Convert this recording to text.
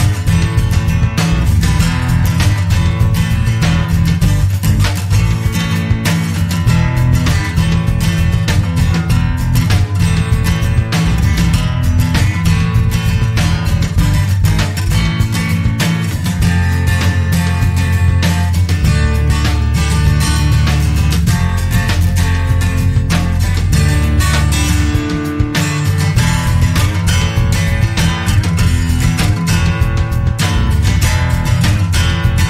(no speech)